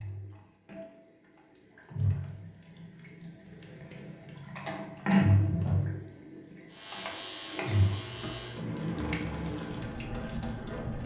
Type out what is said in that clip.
(no speech)